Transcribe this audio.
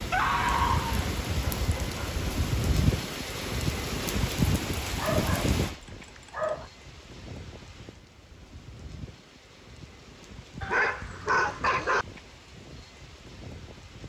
(no speech)